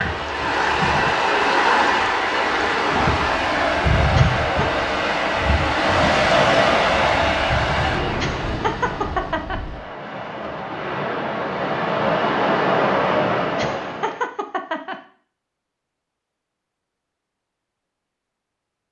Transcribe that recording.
(no speech)